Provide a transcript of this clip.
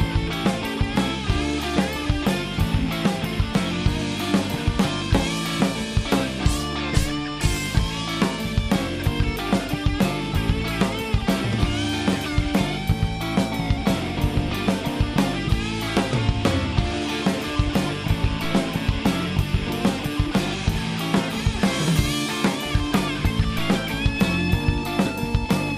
(no speech)